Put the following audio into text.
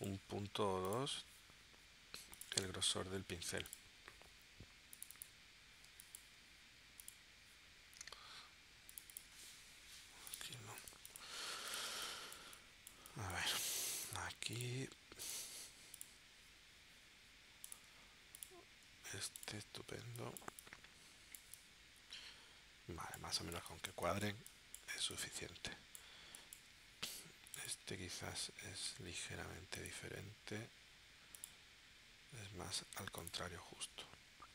1.2 del grosor del pincel. Aquí no. A ver, aquí estupendo. Vale, más o menos con que cuadren es suficiente. Este quizás es ligeramente diferente, es más al contrario justo.